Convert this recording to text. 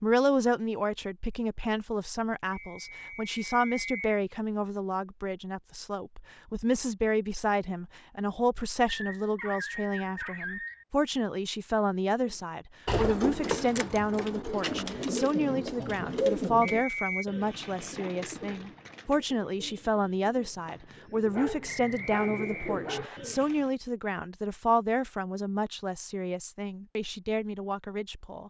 Marilla was out in the orchard picking a panful of summer apples when she saw Mr. Barry coming over the log bridge and up the slope, with Mrs. Barry beside him and a whole procession of little girls trailing after him. Fortunately, she fell on the other side, where the roof extended down over the porch, so nearly to the ground that a fall therefrom was a much less serious thing. She dared me to walk a ridgepole.